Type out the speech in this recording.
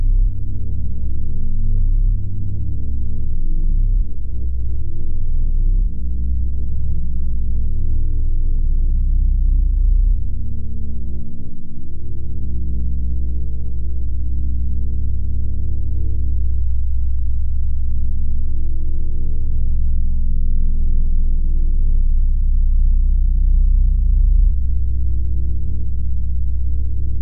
(no speech)